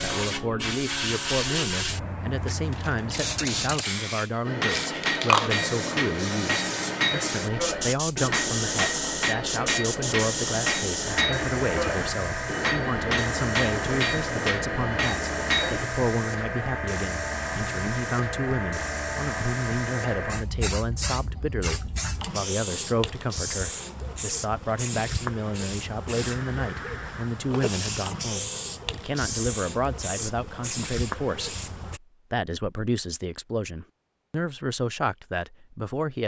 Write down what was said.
that will afford relief to your poor milliner, and at the same time set free thousands of our darling goats who have been so cruelly used." Instantly they all jumped from the hut, dashed out the open door of the glass case, and scampered away to their cellar. He wanted in some way to replace the goats upon the cats, that the poor woman might be happy again. Entering, he found two women, one of whom leaned her head upon the table and sobbed bitterly, while the other strove to comfort her. This thought brought him back to the millinery shop later in the night, when the two women had gone home. You cannot deliver a broadside without concentrated force. That is what produces the explosion. Nerves were so shocked that, before he had